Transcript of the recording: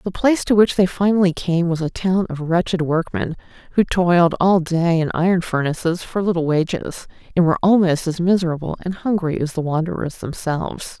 The place to which they finally came was a town of wretched workmen who toiled all day in iron furnaces for little wages and were almost as miserable and hungry as the wanderers themselves.